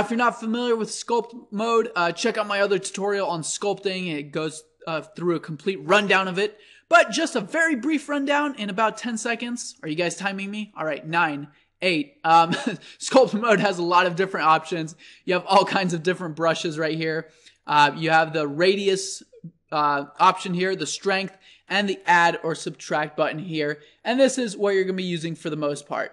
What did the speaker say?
If you're not familiar with sculpt mode, check out my other tutorial on sculpting. It goes through a complete rundown of it. But just a very brief rundown in about 10 seconds. Are you guys timing me? All right, 9, 8. Sculpt mode has a lot of different options. You have all kinds of different brushes right here. You have the radius option here, the strength, and the add or subtract button here. And this is what you're going to be using for the most part.